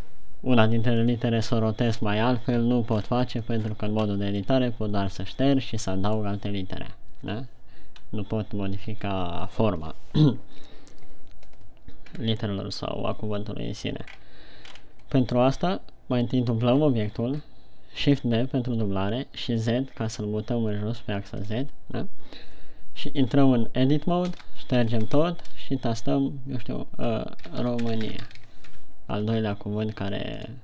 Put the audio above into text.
Una dintre litere să o rotez mai altfel nu pot face pentru că în modul de editare pot doar să șterg și să adaug alte litere. Da? Nu pot modifica forma literelor sau a cuvântului în sine. Pentru asta, mai întâi dublăm obiectul, Shift-D pentru dublare și Z ca să-l mutăm în jos pe axa Z. Da? Și intrăm în Edit Mode, ștergem tot și tastăm, eu știu, România. Al doilea cuvânt care